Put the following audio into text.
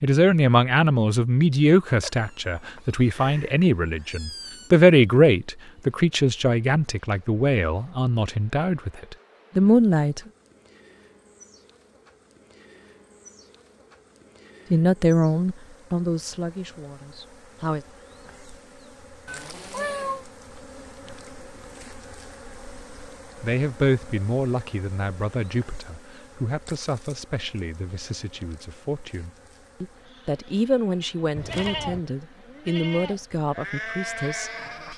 It is only among animals of mediocre stature that we find any religion. The very great, the creatures gigantic like the whale, are not endowed with it. The moonlight. They're not their own on those sluggish waters. How is They have both been more lucky than their brother Jupiter, who had to suffer specially the vicissitudes of fortune. That even when she went unattended, in the modest garb of a priestess,